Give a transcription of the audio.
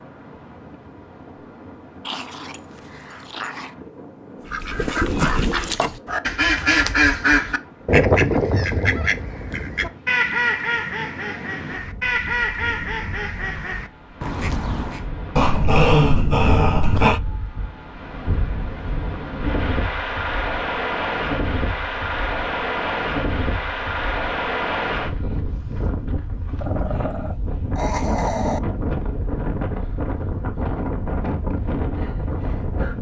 (no speech)